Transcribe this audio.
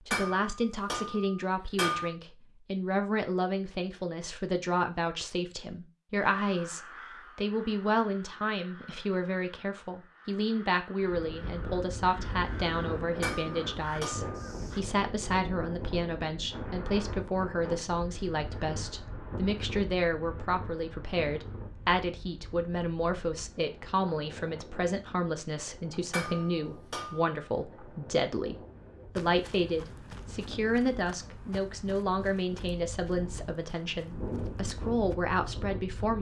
to the last intoxicating drop he would drink, in reverent loving thankfulness for the draught vouchsafed him. Your eyes, they will be well in time if you are very careful. He leaned back wearily and pulled a soft hat down over his bandaged eyes. He sat beside her on the piano bench and placed before her the songs he liked best. The mixture there were properly prepared. Added heat would metamorphose it calmly from its present harmlessness into something new, wonderful, deadly. The light faded. Secure in the dusk, Noakes no longer maintained a semblance of attention. A scroll were outspread before me.